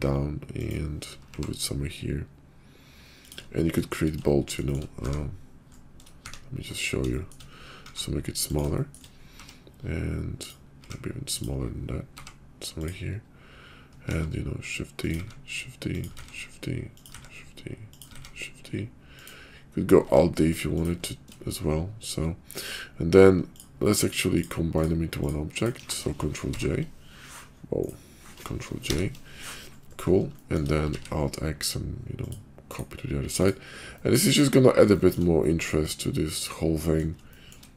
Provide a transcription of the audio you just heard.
down and move it somewhere here. And you could create bolts, you know. Let me just show you. So make it smaller, and maybe even smaller than that, somewhere here. And you know, shifty. You could go Alt D if you wanted to as well. So, and then let's actually combine them into one object. So Control J. Oh, Control J. Cool. And then Alt X, and you know, copy to the other side. And this is just gonna add a bit more interest to this whole thing.